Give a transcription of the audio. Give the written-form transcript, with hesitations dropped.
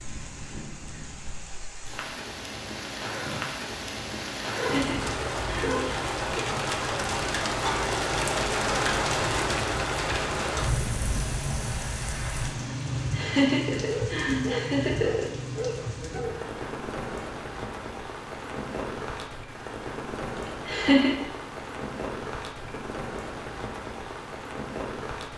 (no speech)